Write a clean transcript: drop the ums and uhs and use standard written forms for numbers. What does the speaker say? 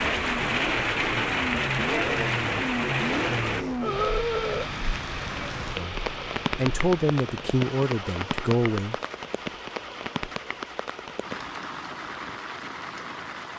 and told them that the king ordered them to go away.